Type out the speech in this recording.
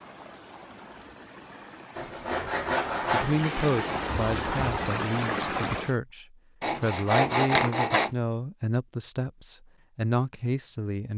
Between the posts lie the path that leads to the church. Tread lightly over the snow and up the steps, and knock hastily and